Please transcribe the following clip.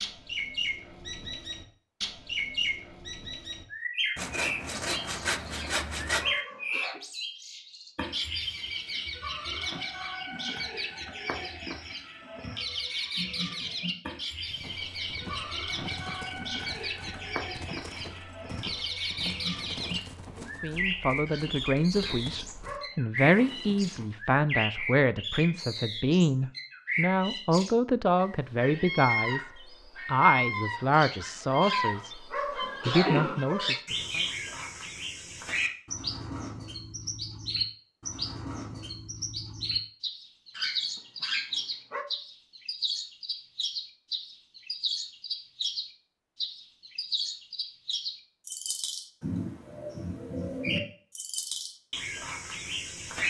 Queen followed the little grains of wheat and very easily found out where the princess had been. Now, although the dog had very big eyes as large as saucers, he did not notice